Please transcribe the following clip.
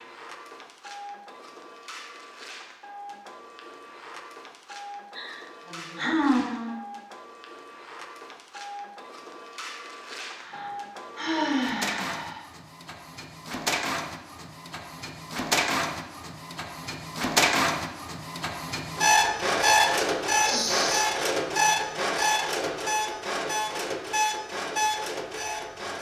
(no speech)